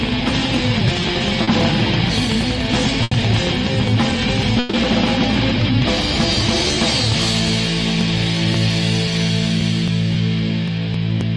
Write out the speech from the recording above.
(no speech)